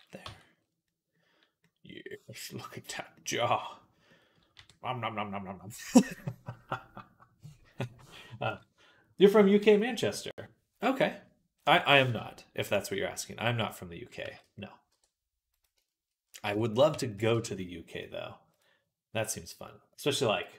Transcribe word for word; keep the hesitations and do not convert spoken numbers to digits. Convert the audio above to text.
There. Yes, look at that jaw. Nom nom nom nom nom nom. uh, you're from U K, Manchester. Okay. I, I am not, if that's what you're asking. I'm not from the U K. No. I would love to go to the U K, though. That seems fun. Especially, like,